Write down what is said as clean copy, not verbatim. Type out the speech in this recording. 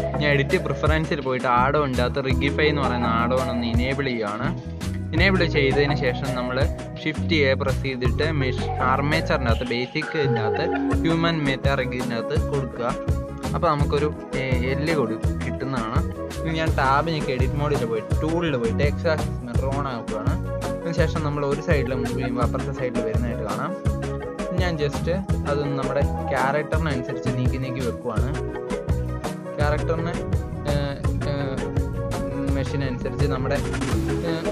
ഞാൻ എഡിറ്റ് പ്രിഫറൻസിൽ പോയിട്ട് ആഡ് ഉണ്ട്, അത് റിഗിഫൈ എന്ന് പറയുന്ന ആഡ് ഓൺ ഒന്ന് ഇനേബിൾ ചെയ്യുകയാണ്. ഇനേബിൾ ചെയ്തതിന് ശേഷം നമ്മൾ ഷിഫ്റ്റ് പ്രസ് ചെയ്തിട്ട് ആർമേച്ചറിൻ്റെ അകത്ത് ബേസിക്കിൻ്റെ അകത്ത് ഹ്യൂമൻ മെറ്റാറിഗിൻ്റെ അകത്ത് കൊടുക്കുക. അപ്പോൾ നമുക്കൊരു എല്ല് കിട്ടുന്നതാണ്. ഇനി ഞാൻ ടാബിനൊക്കെ എഡിറ്റ് മോഡിൽ പോയിട്ട് ടൂളിൽ പോയിട്ട് എക്സ് ആക്സിസ് മിറർ ഓൺ ആക്കുകയാണ്. അതിനുശേഷം നമ്മൾ ഒരു സൈഡിൽ മൂവ് ചെയ്യുമ്പോൾ അപ്പുറത്തെ സൈഡിൽ വരുന്നതായിട്ട് കാണാം. ഞാൻ ജസ്റ്റ് അതൊന്ന് നമ്മുടെ ക്യാരക്ടറിനനുസരിച്ച് നീക്കി വെക്കുവാണ്. ക്യാരക്ടറിന് മെഷീനനുസരിച്ച് നമ്മുടെ